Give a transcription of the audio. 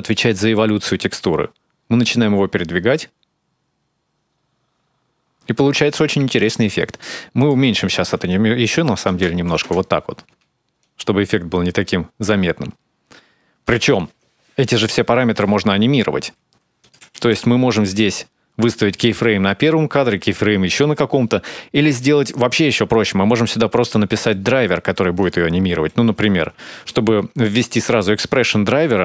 отвечает за эволюцию текстуры. Мы начинаем его передвигать, и получается очень интересный эффект. Мы уменьшим сейчас это еще, на самом деле, немножко вот так вот, чтобы эффект был не таким заметным. Причем эти же все параметры можно анимировать. То есть мы можем здесь выставить кейфрейм на первом кадре, кейфрейм еще на каком-то, или сделать вообще еще проще. Мы можем сюда просто написать драйвер, который будет ее анимировать. Ну, например, чтобы ввести сразу expression драйвера,